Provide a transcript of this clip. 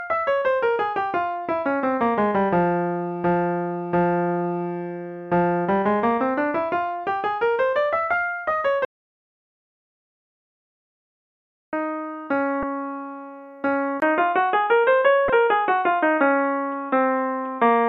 (no speech)